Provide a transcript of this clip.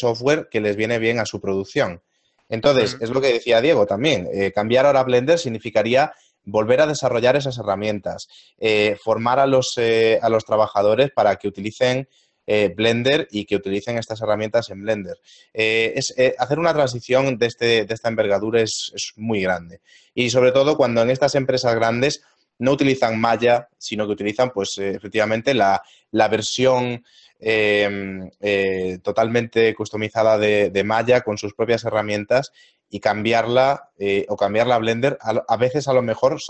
software que les viene bien a su producción. Entonces, es lo que decía Diego también, cambiar ahora a Blender significaría volver a desarrollar esas herramientas, formar a los trabajadores para que utilicen Blender y que utilicen estas herramientas en Blender. Hacer una transición de esta envergadura es muy grande. Y sobre todo cuando en estas empresas grandes no utilizan Maya, sino que utilizan, pues, efectivamente la versión totalmente customizada de Maya con sus propias herramientas y cambiarla o cambiarla a Blender, a veces a lo mejor